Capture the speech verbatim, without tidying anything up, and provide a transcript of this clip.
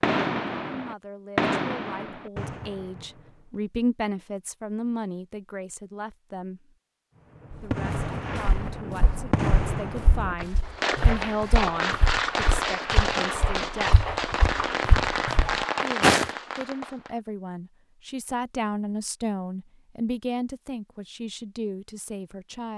The mother lived to a ripe old age, reaping benefits from the money that Grace had left them. The rest clung to what supports they could find and held on, expecting instant death. Here, hidden from everyone, she sat down on a stone and began to think what she should do to save her child.